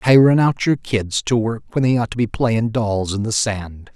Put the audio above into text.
hiring out your kids to work when they ought to be playing dolls in the sand.